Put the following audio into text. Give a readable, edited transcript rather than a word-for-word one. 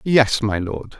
Yes, my lord.